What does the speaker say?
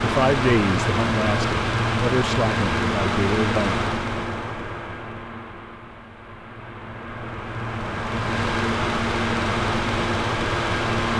5 days the hunt lasted. Weather slackened about the old bank.